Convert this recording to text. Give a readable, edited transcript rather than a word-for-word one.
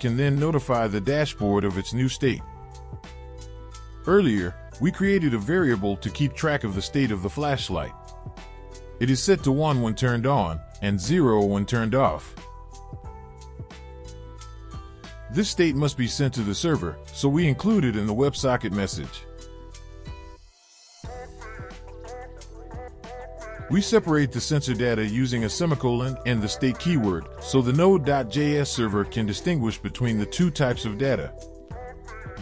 can then notify the dashboard of its new state. Earlier, we created a variable to keep track of the state of the flashlight. It is set to 1 when turned on and 0 when turned off. This state must be sent to the server, so we include it in the WebSocket message. We separate the sensor data using a semicolon and the state keyword, so the Node.js server can distinguish between the two types of data.